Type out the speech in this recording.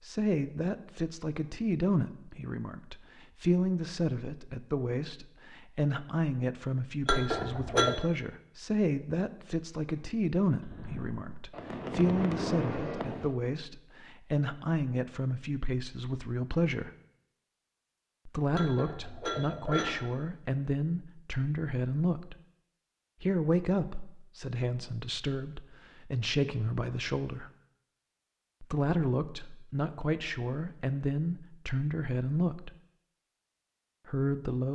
"Say, that fits like a T, don't it?" he remarked, feeling the set of it at the waist and eyeing it from a few paces with real pleasure. "Say, that fits like a T, don't it?" he remarked, feeling the set of it at the waist and eyeing it from a few paces with real pleasure. The latter looked, not quite sure, and then turned her head and looked. "Here, wake up," said Hansen, disturbed, and shaking her by the shoulder. The latter looked, not quite sure, and then turned her head and looked. Heard the low